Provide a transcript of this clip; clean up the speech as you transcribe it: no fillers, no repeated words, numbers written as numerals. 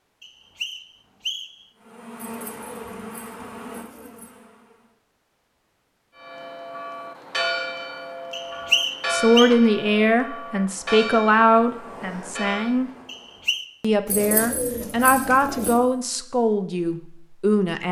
Soared in the air and spake aloud and sang. Be up there, and I've got to go and scold you, Una